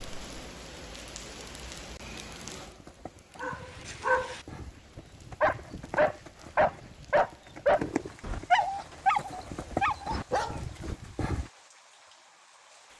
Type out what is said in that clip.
(no speech)